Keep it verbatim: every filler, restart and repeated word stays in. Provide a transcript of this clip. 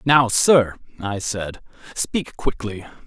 "Now, sir," I said, "speak quickly.